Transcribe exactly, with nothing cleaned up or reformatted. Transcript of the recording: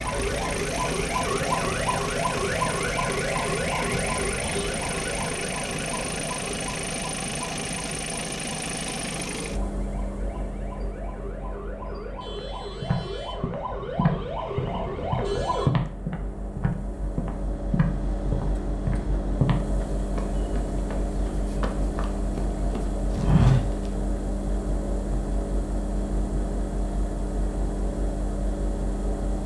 (no speech)